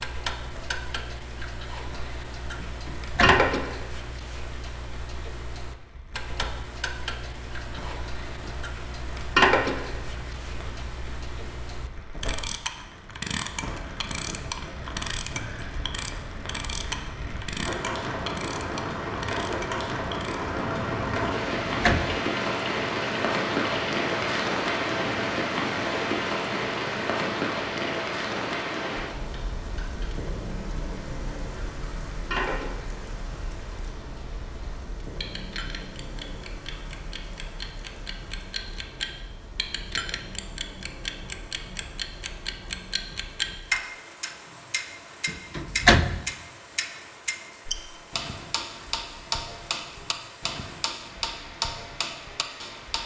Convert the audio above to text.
(no speech)